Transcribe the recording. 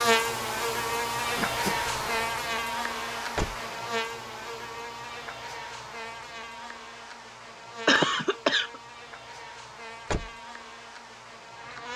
(no speech)